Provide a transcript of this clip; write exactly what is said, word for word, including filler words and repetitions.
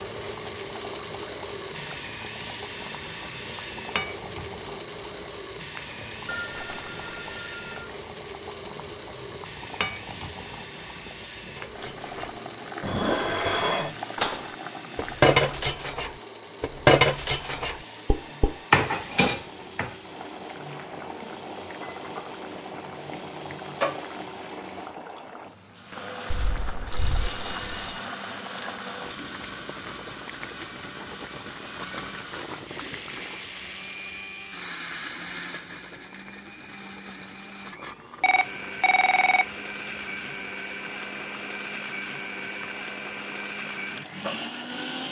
(no speech)